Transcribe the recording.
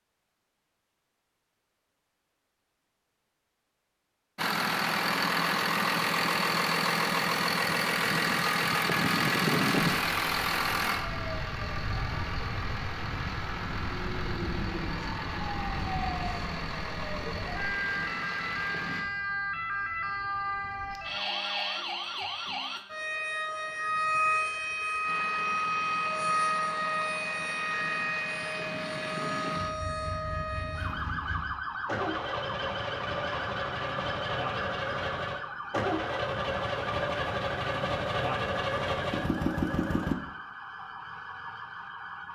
(no speech)